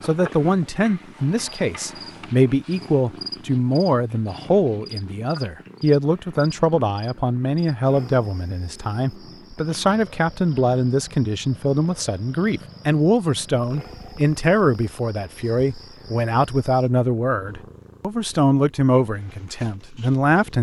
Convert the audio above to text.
so that the 1/10 in this case may be equal to more than the whole in the other. He had looked with untroubled eye upon many a hell of devilment in his time, but the sight of Captain Blood in this condition filled him with sudden grief, and Wolverstone, in terror before that fury, went out without another word. Wolverstone looked him over in contempt, then laughed and